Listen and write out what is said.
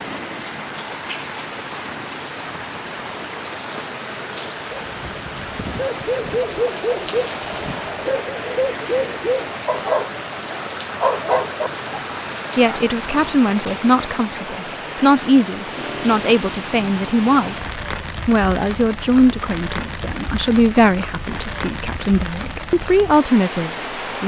Yet it was Captain Wentworth not comfortable, not easy, not able to feign that he was. Well, as your joint acquaintance, then, I shall be very happy to see Captain Berwick. 3 alternatives.